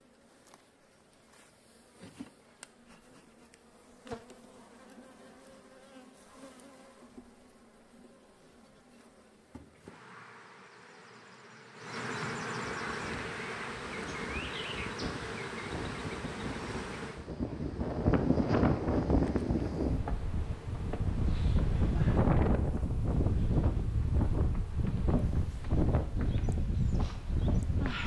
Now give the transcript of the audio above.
(no speech)